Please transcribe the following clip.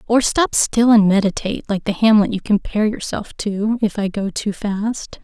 Or stop still and meditate, like the Hamlet you compare yourself to if I go too fast.